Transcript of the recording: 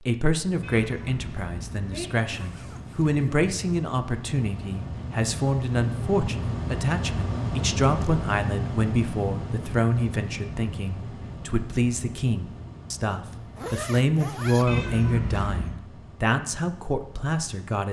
A person of greater enterprise than discretion, who in embracing an opportunity has formed an unfortunate attachment. Each dropped one eyelid when before the throne he ventured thinking, 'twould please the king. Stuff, the flame of royal anger dying, that's how court plaster got